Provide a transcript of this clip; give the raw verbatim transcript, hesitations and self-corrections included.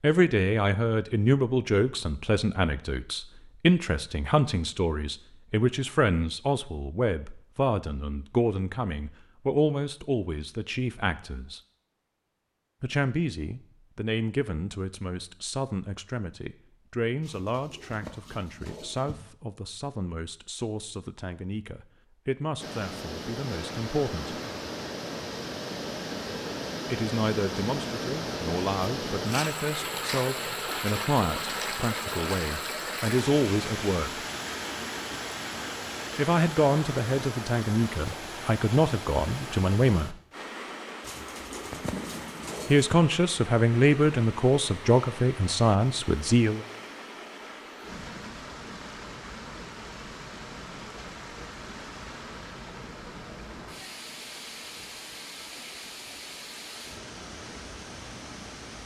Every day I heard innumerable jokes and pleasant anecdotes, interesting hunting stories in which his friends Oswald, Webb, Varden and Gordon Cumming were almost always the chief actors. The Chambezi, the name given to its most southern extremity, drains a large tract of country south of the southernmost source of the Tanganyika. It must therefore be the most important. It is neither demonstrative nor loud, but manifests itself in a quiet, practical way, and is always at work. If I had gone to the head of the Tanganyika, I could not have gone to Manyuema. He is conscious of having laboured in the course of geography and science with zeal.